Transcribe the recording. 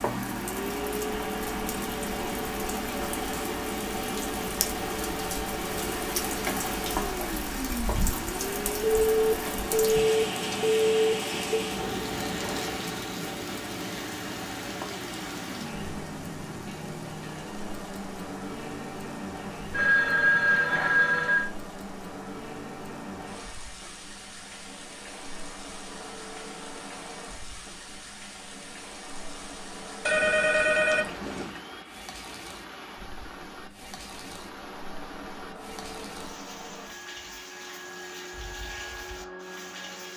(no speech)